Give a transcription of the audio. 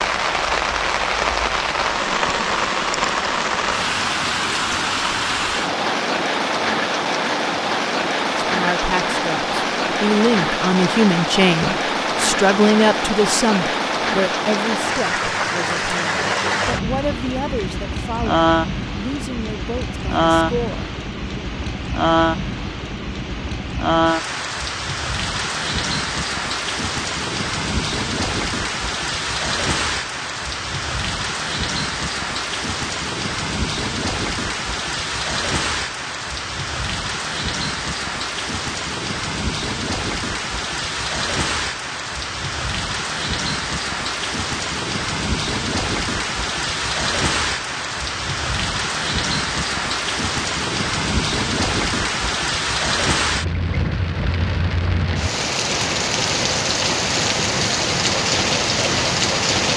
Our pack straps, we link on the human chain, struggling up to the summit, where every step was a pain. But what of the others that followed, losing their boats by the score?